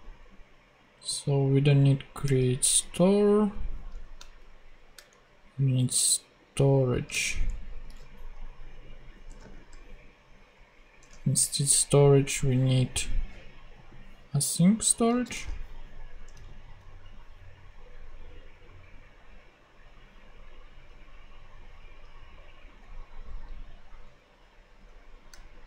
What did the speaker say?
So we don't need create store, we need storage. Instead storage we need async storage.